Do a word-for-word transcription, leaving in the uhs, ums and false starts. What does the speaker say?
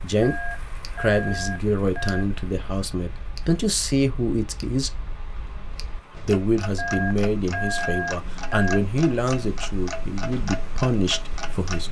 Jen, cried Missus Gilroy, turning to the housemaid. Don't you see who it is? The will has been made in his favor, and when he learns the truth, he will be punished for his